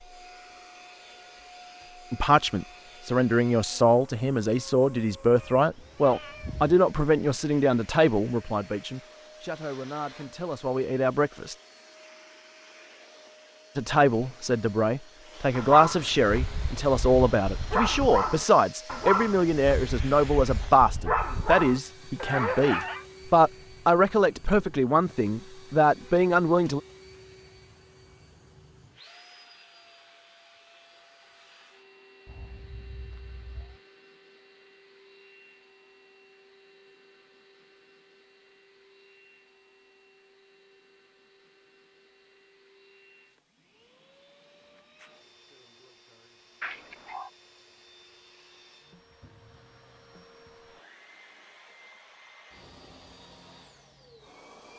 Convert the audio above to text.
Parchment. Surrendering your soul to him as Esau did his birthright? Well, I do not prevent your sitting down to table, replied Beauchamp. Chateau Renard can tell us while we eat our breakfast. To table, said Debray. Take a glass of sherry and tell us all about it. To be sure, besides, every millionaire is as noble as a bastard. That is, he can be. But I recollect perfectly one thing, that being unwilling to...